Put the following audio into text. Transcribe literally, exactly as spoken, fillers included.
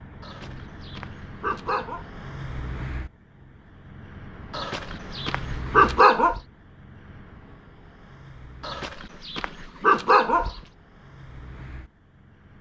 (no speech)